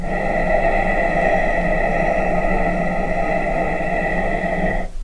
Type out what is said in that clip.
(no speech)